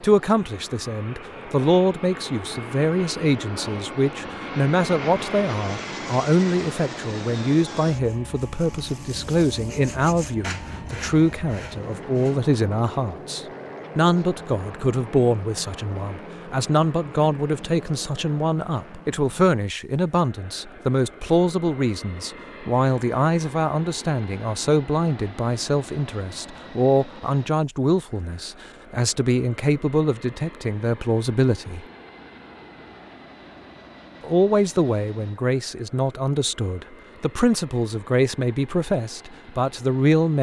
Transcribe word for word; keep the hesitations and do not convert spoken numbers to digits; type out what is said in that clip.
To accomplish this end, the Lord makes use of various agencies which, no matter what they are, are only effectual when used by him for the purpose of disclosing, in our view, the true character of all that is in our hearts. None but God could have borne with such an one, as none but God would have taken such an one up. It will furnish, in abundance, the most plausible reasons, while the eyes of our understanding are so blinded by self-interest or unjudged wilfulness as to be incapable of detecting their plausibility. Always the way when grace is not understood. The principles of grace may be professed, but the real